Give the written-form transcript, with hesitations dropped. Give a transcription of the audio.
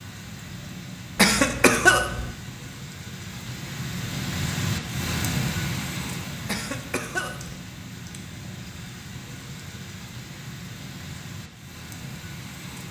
(no speech)